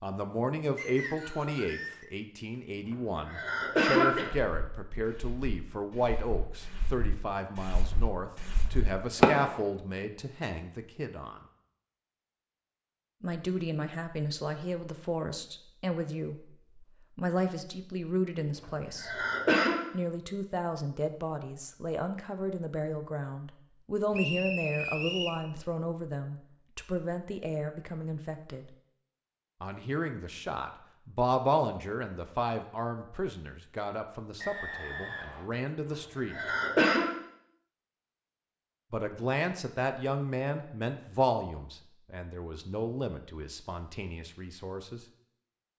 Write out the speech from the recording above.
On the morning of April 28, 1881, Sheriff Garrett prepared to leave for White Oaks, 35 miles north, to have a scaffold made to hang the kid on. My duty and my happiness lie here with the forest, and with you. My life is deeply rooted in this place. Nearly 2,000 dead bodies lay uncovered in the burial ground, with only here and there a little lime thrown over them to prevent the air becoming infected. On hearing the shot, Bob Ollinger and the 5 armed prisoners got up from the supper table and ran to the street. But a glance at that young man meant volumes, and there was no limit to his spontaneous resources.